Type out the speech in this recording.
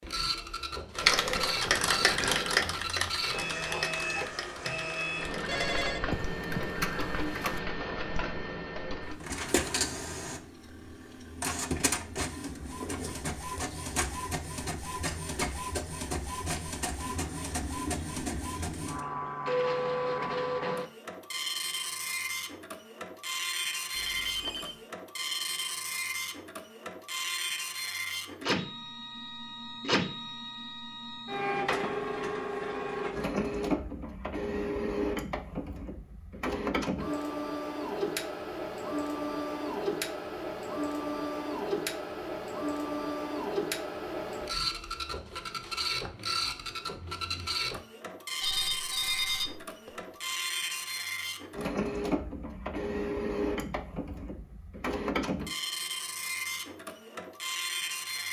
(no speech)